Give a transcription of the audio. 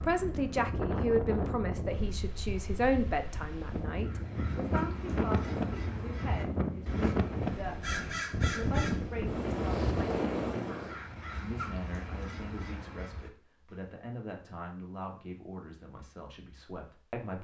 Presently Jackie, who had been promised that he should choose his own bedtime that night, found him fast asleep with his head on his recently deserted and a bunch of reindeer held tightly in his lap. In this manner I obtained a week's respite, but at the end of that time the lout gave orders that my cell should be swept.